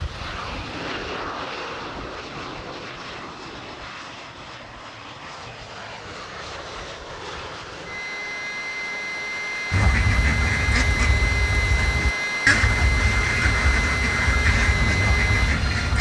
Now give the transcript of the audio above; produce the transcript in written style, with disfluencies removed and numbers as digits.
(no speech)